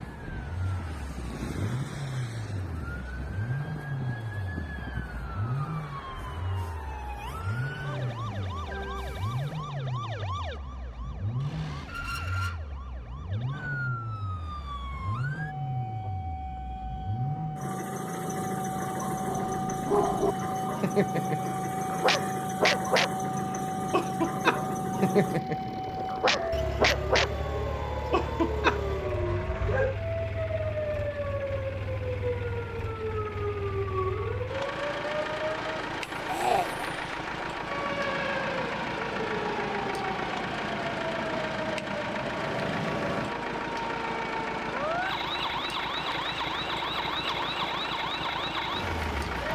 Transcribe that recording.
(no speech)